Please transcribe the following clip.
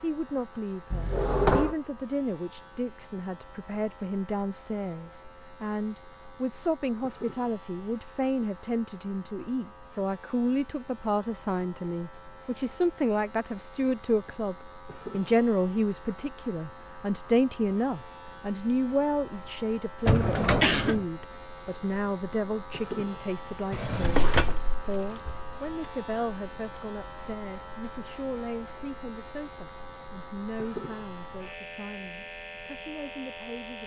He would not leave her, even for the dinner which Dixon had prepared for him downstairs, and, with sobbing hospitality, would fain have tempted him to eat. So I coolly took the part assigned to me, which is something like that of steward to a club. In general he was particular and dainty enough, and knew well each shade of flavour in hot food, but now the devilled chicken tasted like pork. For, when Mr. Bell had first gone upstairs, Mrs. Shaw lay asleep on the sofa, and no sound broke the silence. Cutting open the pages